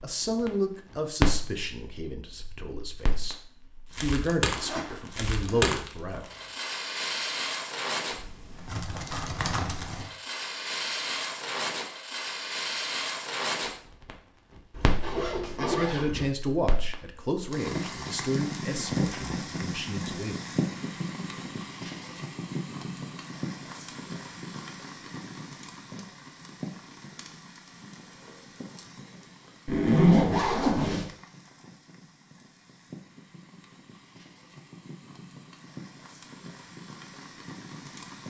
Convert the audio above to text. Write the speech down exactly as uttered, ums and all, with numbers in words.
A sullen look of suspicion came into Spatola's face. He regarded the speaker from under lowered brow. Smith had a chance to watch, at close range, the disturbed S-motion of the machine's wing.